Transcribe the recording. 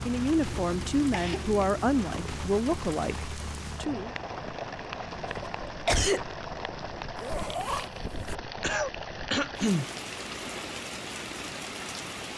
In a uniform, two men who are unlike will look alike. 2.